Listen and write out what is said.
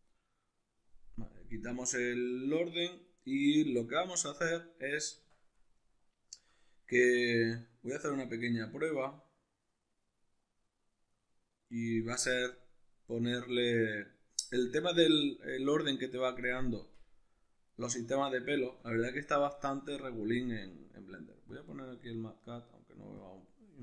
Vale, quitamos el orden y lo que vamos a hacer es que voy a hacer una pequeña prueba y va a ser ponerle el tema del orden que te va creando los sistemas de pelo. La verdad que está bastante regulín en Blender. Voy a poner aquí el Mad Cat, aunque no me va